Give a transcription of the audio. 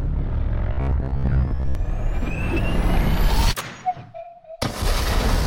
(no speech)